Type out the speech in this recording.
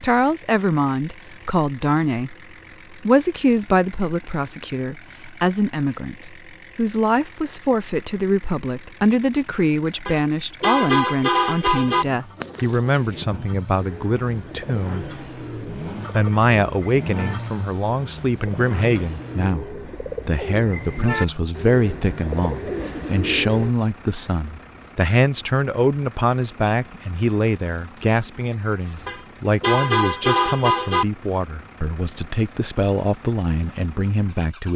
Charles Evrémonde, called Darnay, was accused by the public prosecutor as an emigrant, whose life was forfeit to the Republic under the decree which banished all emigrants on pain of death. He remembered something about a glittering tomb and Maya awakening from her long sleep in Grimhagen. Now, the hair of the princess was very thick and long, and shone like the sun. The hands turned Odin upon his back, and he lay there, gasping and hurting, like one who has just come up from deep water. Was to take the spell off the lion and bring him back to